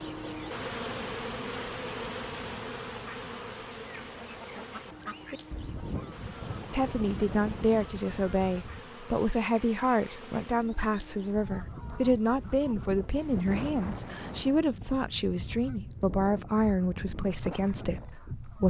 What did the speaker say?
Tethany did not dare to disobey, but with a heavy heart went down the path to the river. If it had not been for the pin in her hands, she would have thought she was dreaming. The bar of iron which was placed against it was